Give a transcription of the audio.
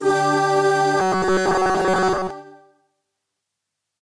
(no speech)